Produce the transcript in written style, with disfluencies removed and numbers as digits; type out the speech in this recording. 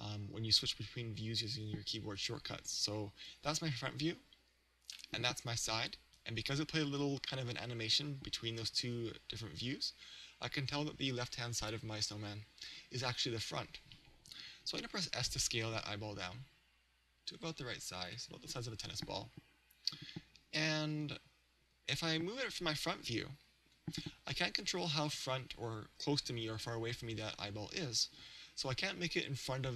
when you switch between views using your keyboard shortcuts. So that's my front view, and that's my side. And because it played a little kind of an animation between those two different views, I can tell that the left-hand side of my snowman is actually the front. So I'm going to press S to scale that eyeball down to about the right size, about the size of a tennis ball. And if I move it from my front view, I can't control how front or close to me or far away from me that eyeball is. So I can't make it in front of